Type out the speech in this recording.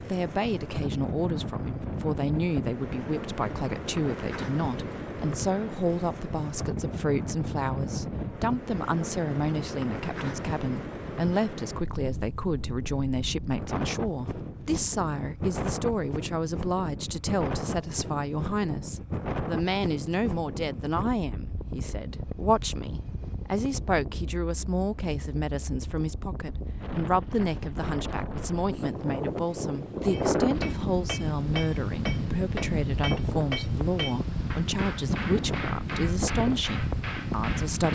They obeyed occasional orders from him, for they knew they would be whipped by Claggett Chew if they did not, and so hauled up the baskets of fruits and flowers, dumped them unceremoniously in the captain's cabin, and left as quickly as they could to rejoin their shipmates on shore. This, sire, is the story which I was obliged to tell to satisfy your highness. The man is no more dead than I am, he said. Watch me." As he spoke he drew a small case of medicines from his pocket, and rubbed the neck of the hunchback with some ointment made of balsam. The extent of wholesale murdering perpetrated under forms of law on charges of witchcraft is astonishing. Art's a study